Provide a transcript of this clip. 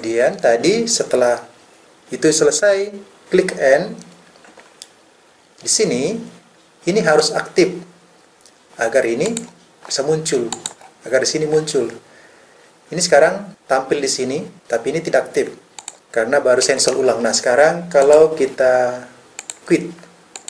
Kemudian tadi setelah itu selesai, klik N. Di sini ini harus aktif agar ini bisa muncul, agar di sini muncul. Ini sekarang tampil di sini, tapi ini tidak aktif karena baru sensor ulang. Nah, sekarang kalau kita quit,